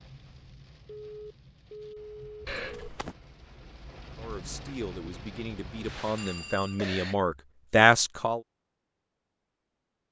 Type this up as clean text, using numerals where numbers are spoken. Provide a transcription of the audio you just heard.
The bar of steel that was beginning to beat upon them found many a mark. Vast columns